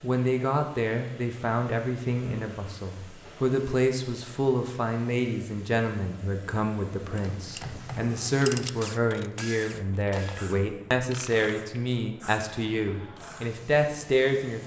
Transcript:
When they got there, they found everything in a bustle, for the place was full of fine ladies and gentlemen who had come with the prince, and the servants were hurrying here and there to wait necessary to me as to you, and if death stares in your